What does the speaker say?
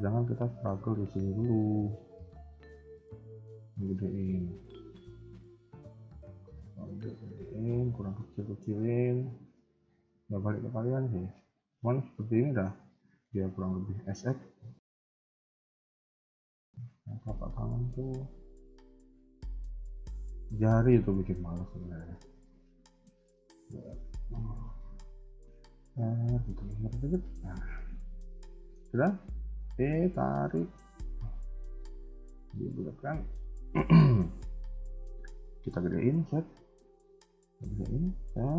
Jangan kita struggle di sini dulu, gedein, kurang kecilin, nggak balik ke kalian sih, cuman seperti ini dah dia kurang lebih SF. Telapak tangan tuh jari itu bikin malas sebenarnya. Gitu. Nah, sudah, tarik, dibulatkan, kita gedein, set, gedein, set.